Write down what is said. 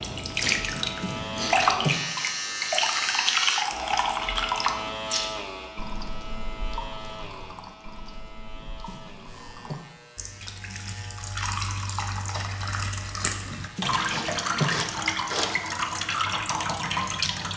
(no speech)